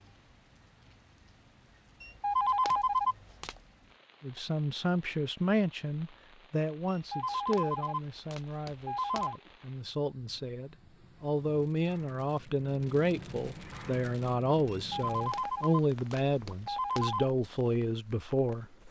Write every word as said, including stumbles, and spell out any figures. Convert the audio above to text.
of some sumptuous mansion that once had stood on this unrivaled site, and the Sultan said, "Although men are often ungrateful, they are not always so, only the bad ones, as dolefully as before."